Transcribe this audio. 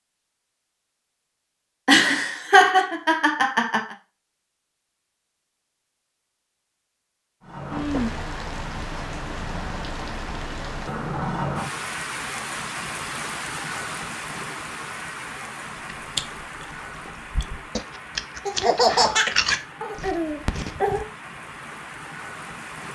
(no speech)